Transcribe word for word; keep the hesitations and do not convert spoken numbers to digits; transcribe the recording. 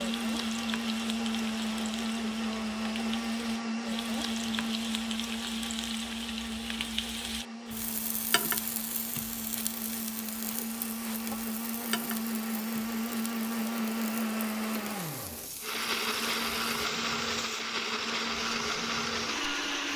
(no speech)